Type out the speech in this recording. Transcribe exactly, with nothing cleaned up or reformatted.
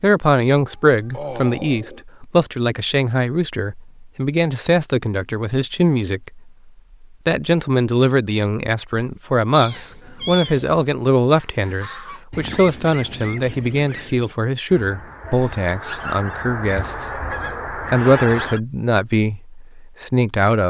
Thereupon a young sprig from the east blustered like a Shanghai rooster, and began to sass the conductor with his chin music. That gentleman delivered the young aspirant for a muss one of his elegant little left-handers, which so astonished him that he began to feel for his shooter, poll tax on curb guests, and whether it could not be sneaked out of